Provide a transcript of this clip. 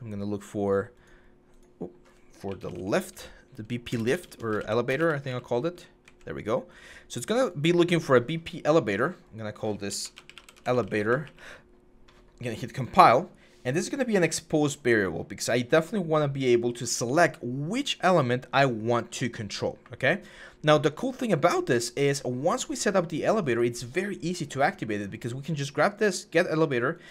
I'm going to look for the lift, the BP lift or elevator, I think I called it. There we go. So it's going to be looking for a BP elevator. I'm going to call this elevator. I'm going to hit compile. And this is going to be an exposed variable because I definitely want to be able to select which element I want to control. Okay. Now, the cool thing about this is once we set up the elevator, it's very easy to activate it because we can just grab this get elevator